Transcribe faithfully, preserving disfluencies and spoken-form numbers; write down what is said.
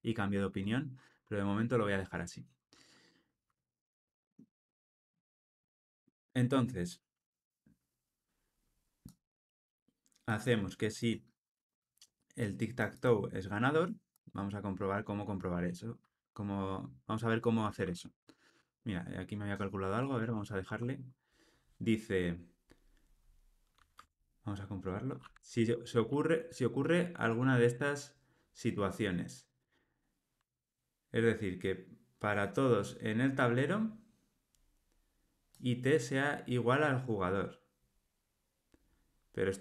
y cambio de opinión, pero de momento lo voy a dejar así. Entonces, hacemos que si el tic-tac-toe es ganador, vamos a comprobar cómo comprobar eso. Cómo, vamos a ver cómo hacer eso. Mira, aquí me había calculado algo, a ver, vamos a dejarle. Dice, vamos a comprobarlo. Si se ocurre, si ocurre alguna de estas situaciones. Es decir, que para todos en el tablero I T sea igual al jugador. Pero esto